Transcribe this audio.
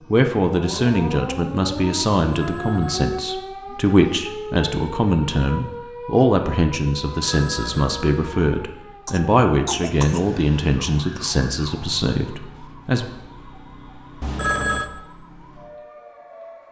Wherefore the discerning judgment must be assigned to the common sense, to which, as to a common term, all apprehensions of the senses must be referred, and by which again all the intentions of the senses are perceived. As